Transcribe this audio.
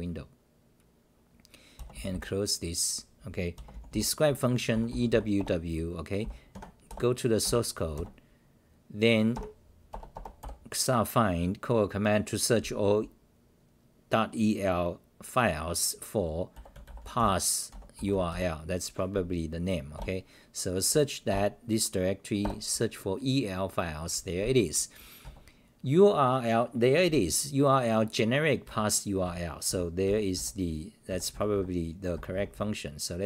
window and close this. Okay, describe function EWW. Okay, go to the source code, then XAR find call a command to search all .el files for pass URL. That's probably the name. Okay, so search this directory, search for EL files. There it is. URL, there it is. URL generic pass URL. So there is that's probably the correct function. So